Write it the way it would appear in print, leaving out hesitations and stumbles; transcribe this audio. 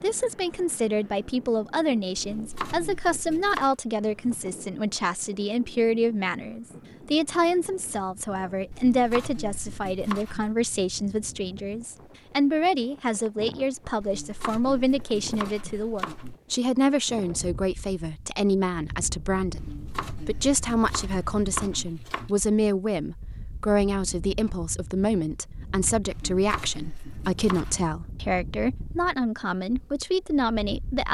This has been considered by people of other nations as a custom not altogether consistent with chastity and purity of manners. The Italians themselves, however, endeavor to justify it in their conversations with strangers, and Baretti has of late years published a formal vindication of it to the world. She had never shown so great favour to any man as to Brandon, but just how much of her condescension was a mere whim, growing out of the impulse of the moment and subject to reaction, I could not tell. Character, not uncommon, which we denominate the